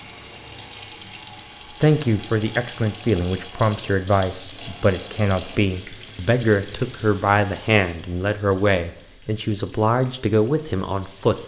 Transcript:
Thank you for the excellent feeling which prompts your advice, but it cannot be." The beggar took her by the hand and led her away, and she was obliged to go with him on foot.